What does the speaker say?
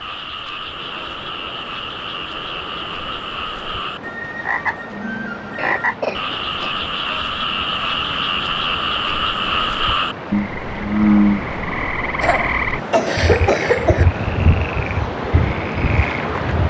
(no speech)